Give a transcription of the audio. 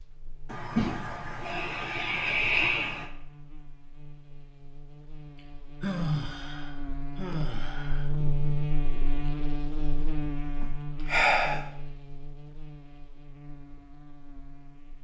(no speech)